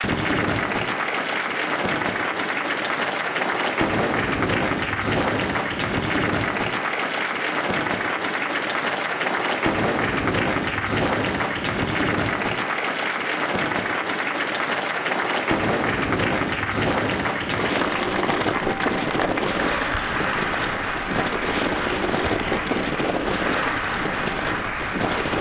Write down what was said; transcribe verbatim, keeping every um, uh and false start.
(no speech)